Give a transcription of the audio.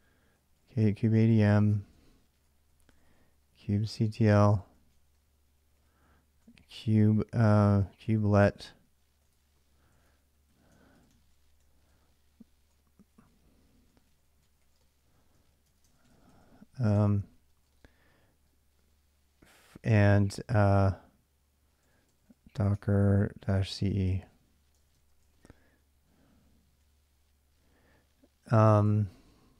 Okay, kubeADM, kubectl, kubelet, and docker-ce.